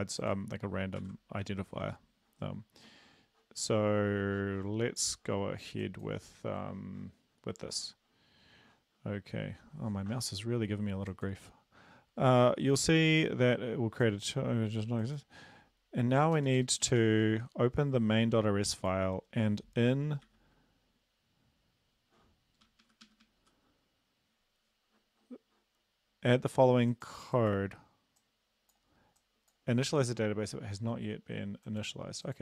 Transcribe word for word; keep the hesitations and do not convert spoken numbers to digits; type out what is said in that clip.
It's um, like a random identifier. Um, so let's go ahead with um, with this. Okay. Oh, my mouse is really giving me a lot of grief. Uh, you'll see that it will create a just not exist. And now we need to open the main.rs file, and in add the following code. Initialize the database that has not yet been initialized. Okay.